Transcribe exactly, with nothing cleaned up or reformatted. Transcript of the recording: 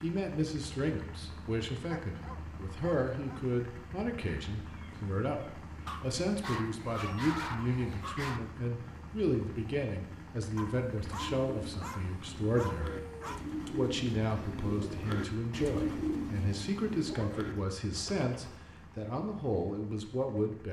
He met Missus Stringhams, which affected him. With her, he could, on occasion, clear it up, a sense produced by the mute communion between them, and really the beginning, as the event was to show of something extraordinary, what she now proposed to him to enjoy. And his secret discomfort was his sense that on the whole it was what would